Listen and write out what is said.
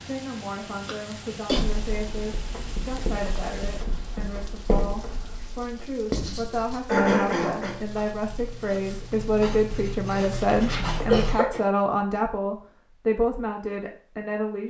Say no more, Sancho, said Don Quixote at this; don't try to better it, and risk a fall; for in truth what thou hast said, Sancho, in thy rustic phrase, is what a good preacher might have said." And the pack saddle on Dapple they both mounted, and at a leisure